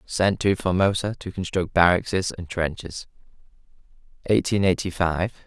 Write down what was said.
sent to Formosa to construct barracks and trenches. 1885,